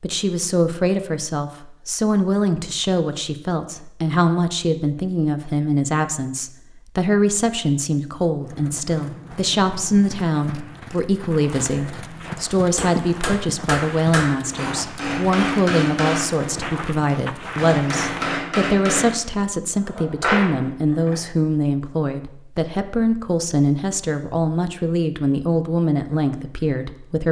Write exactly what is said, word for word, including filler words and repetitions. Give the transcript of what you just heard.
But she was so afraid of herself, so unwilling to show what she felt and how much she had been thinking of him in his absence, that her reception seemed cold and still. The shops in the town were equally busy. Stores had to be purchased by the whaling masters, warm clothing of all sorts to be provided, letters. Yet there was such tacit sympathy between them and those whom they employed, that Hepburn, Coulson, and Hester were all much relieved when the old woman at length appeared, with her